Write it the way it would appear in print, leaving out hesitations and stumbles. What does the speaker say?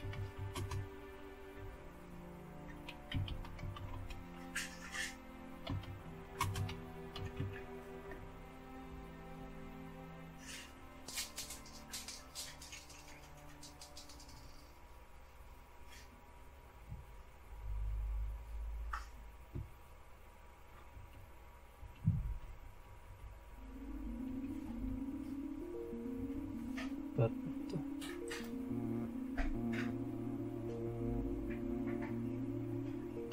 Perfetto.